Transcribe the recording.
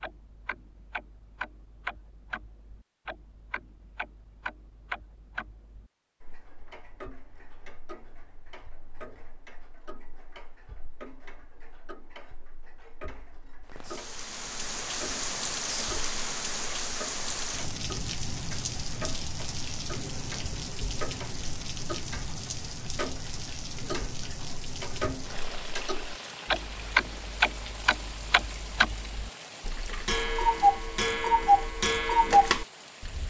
(no speech)